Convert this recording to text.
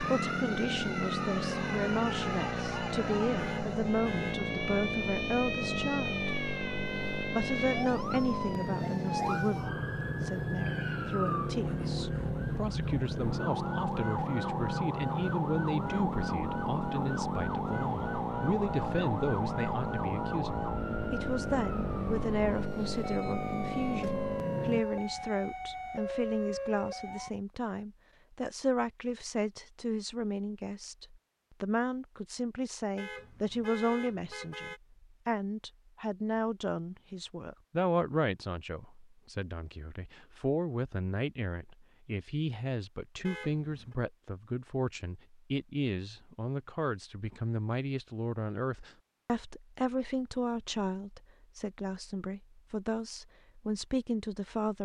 What a condition was this for a marchioness to be in at the moment of the birth of her eldest child? "But I don't know anything about the nasty woman," said Mary, through her tears. Prosecutors themselves often refuse to proceed, and even when they do proceed, often in spite of the law, really defend those they ought to be accusing. It was then, with an air of considerable confusion, clearing his throat and filling his glass at the same time, that Sir Ratcliffe said to his remaining guest, the man could simply say that he was only a messenger, and had now done his work. "Thou art right, Sancho," said Don Quixote, "for with a knight-errant, if he has but 2 fingers' breadth of good fortune, it is on the cards to become the mightiest lord on earth." "Left everything to our child," said Glastonbury, for thus, when speaking to the father